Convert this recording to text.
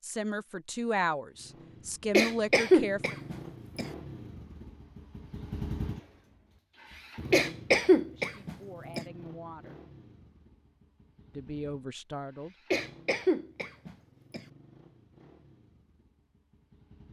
Simmer for 2 hours. Skim the liquor carefully. Before adding the water. To be overstartled.